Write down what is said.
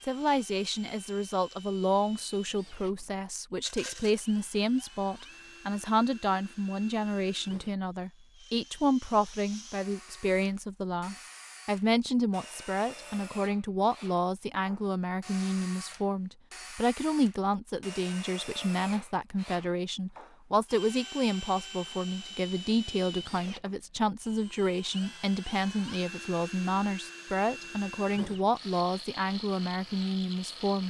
Civilization is the result of a long social process which takes place in the same spot and is handed down from one generation to another, each one profiting by the experience of the last. I've mentioned in what spirit and according to what laws the Anglo-American Union was formed, but I could only glance at the dangers which menace that confederation, whilst it was equally impossible for me to give a detailed account of its chances of duration independently of its laws and manners. Spirit and according to what laws the Anglo-American Union was formed.